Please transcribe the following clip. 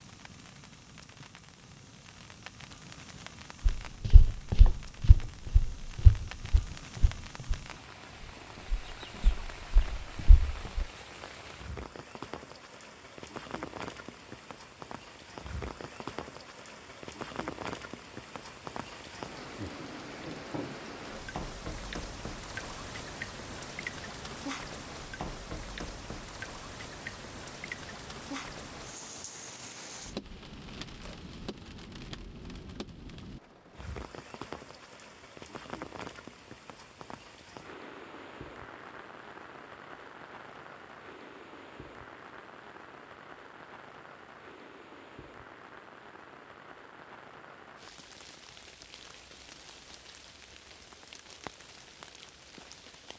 (no speech)